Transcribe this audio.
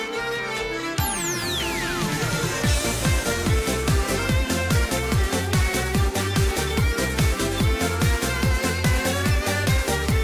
(no speech)